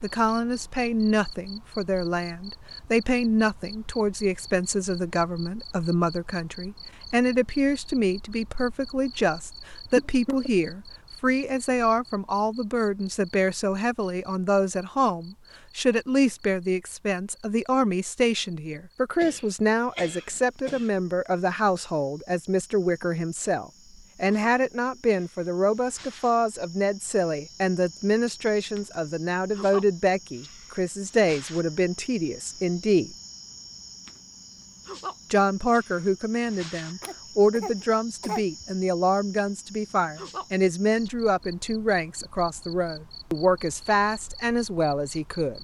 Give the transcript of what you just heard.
The colonists pay nothing for their land. They pay nothing towards the expenses of the government of the mother country, and it appears to me to be perfectly just that people here, free as they are from all the burdens that bear so heavily on those at home, should at least bear the expense of the army stationed here. For Chris was now as accepted a member of the household as Mr. Wicker himself, and had it not been for the robust guffaws of Ned Cilley and the ministrations of the now devoted Becky, Chris's days would have been tedious indeed. John Parker, who commanded them, ordered the drums to beat and the alarm guns to be fired, and his men drew up in 2 ranks across the road to work as fast and as well as he could.